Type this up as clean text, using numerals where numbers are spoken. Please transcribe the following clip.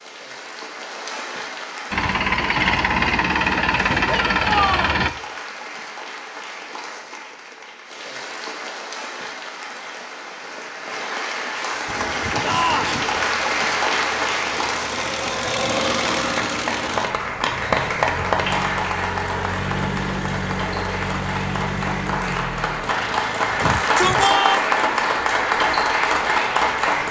Two more.